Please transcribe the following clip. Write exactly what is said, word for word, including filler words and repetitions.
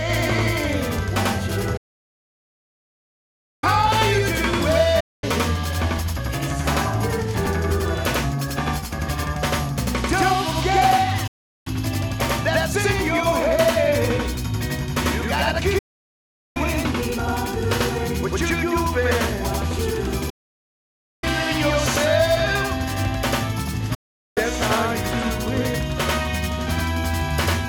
(no speech)